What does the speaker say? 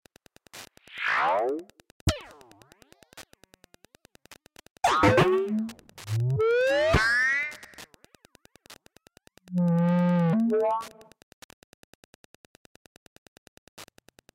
(no speech)